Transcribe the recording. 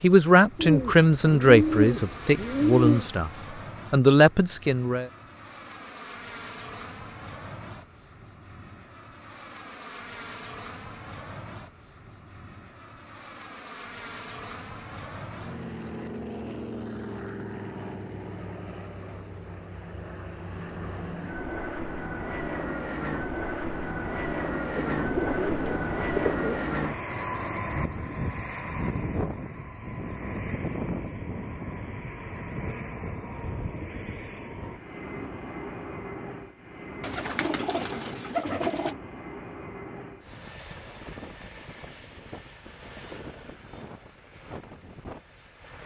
He was wrapped in crimson draperies of thick woolen stuff, and the leopard skin red.